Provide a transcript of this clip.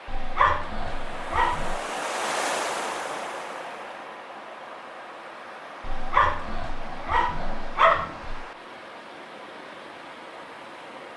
(no speech)